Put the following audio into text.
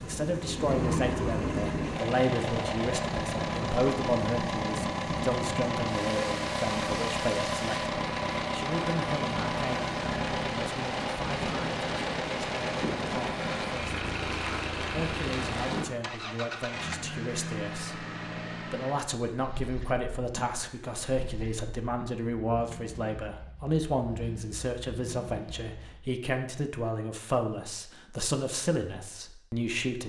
Instead of destroying this native empire, the labourers which Eurystheus had imposed upon Hercules until the strength of the world found for which they had selected. She would bring him an arcade was more than 5 times Hercules now returned his new adventures to Eurystheus, but the latter would not give him credit for the task because Hercules had demanded a reward for his labour. On his wanderings in search of this adventure, he came to the dwelling of Pholus, the son of Silenus, a new shooter